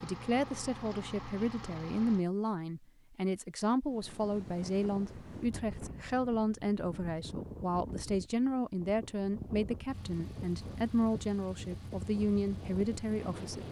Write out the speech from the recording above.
declared the stadholdership hereditary in the male line, and its example was followed by Zeeland, Utrecht, Gelderland and Overijssel, while the States General in their turn made the captain and admiral generalship of the Union hereditary offices.